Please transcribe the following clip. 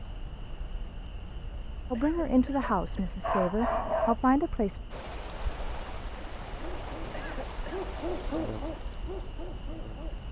I'll bring her into the house, Mrs. Savor. I'll find a place.